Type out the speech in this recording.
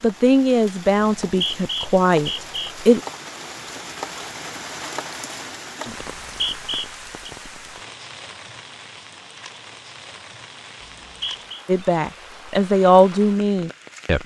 The thing is bound to be kept quiet. It back, as they all do me. Yep.